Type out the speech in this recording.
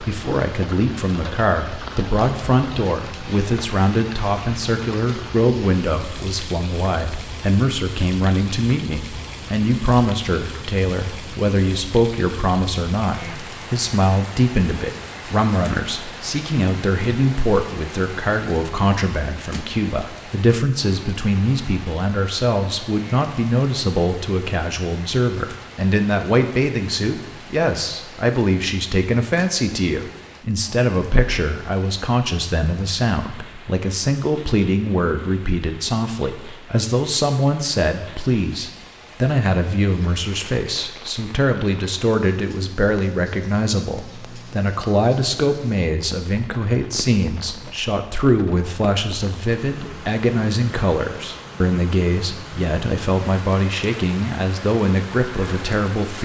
Before I could leap from the car, the broad front door, with its rounded top and circular grilled window, was flung wide, and Mercer came running to meet me. "And you promised her, Taylor, whether you spoke your promise or not." His smile deepened a bit. "Rum runners, seeking out their hidden port with their cargo of contraband from Cuba. The differences between these people and ourselves would not be noticeable to a casual observer. And in that white bathing suit? Yes, I believe she's taken a fancy to you." Instead of a picture, I was conscious then of a sound, like a single pleading word repeated softly, as though someone said, "Please." Then I had a view of Mercer's face, so terribly distorted it was barely recognizable. Then a kaleidoscope maze of inchoate scenes, shot through with flashes of vivid, agonizing colors. In the gaze, yet I felt my body shaking as though in the grip of a terrible fear.